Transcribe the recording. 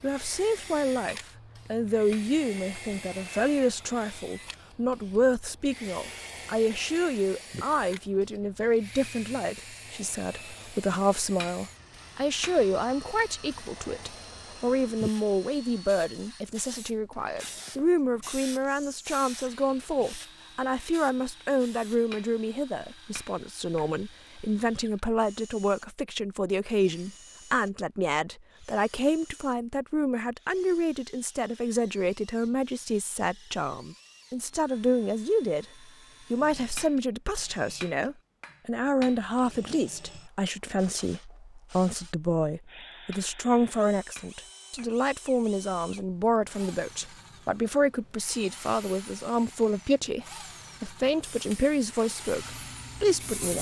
You have saved my life, and though you may think that a valueless trifle, not worth speaking of, I assure you I view it in a very different light, she said, with a half-smile. I assure you I am quite equal to it, or even a more weighty burden, if necessity required. The rumour of Queen Miranda's charms has gone forth, and I fear I must own that rumour drew me hither, responded Sir Norman, inventing a polite little work of fiction for the occasion. And let me add that I came to find that rumour had underrated instead of exaggerated Her Majesty's sad charm. Instead of doing as you did, you might have sent me to the post house, you know. An hour and a half at least, I should fancy, answered the boy, with a strong foreign accent. Took the light form in his arms and bore it from the boat. But before he could proceed farther with his arm full of beauty, a faint but imperious voice spoke. Please put me there.